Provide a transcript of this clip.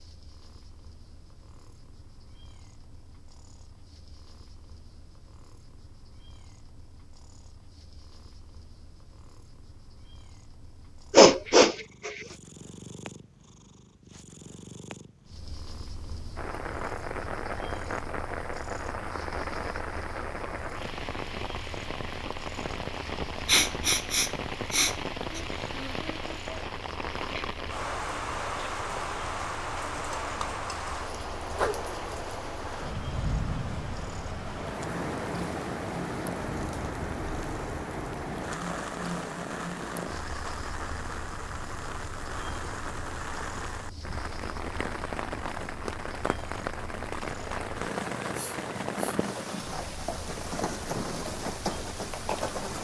(no speech)